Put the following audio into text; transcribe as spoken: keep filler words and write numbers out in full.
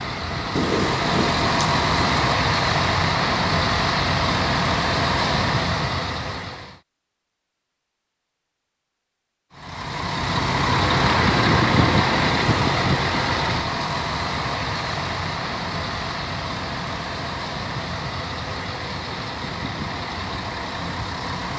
(no speech)